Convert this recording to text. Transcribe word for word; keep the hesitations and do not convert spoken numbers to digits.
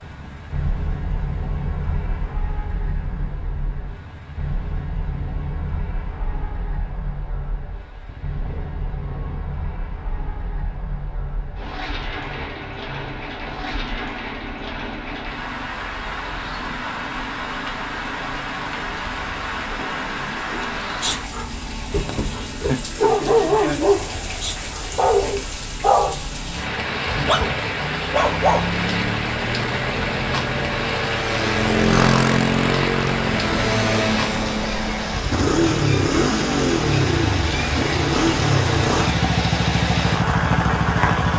(no speech)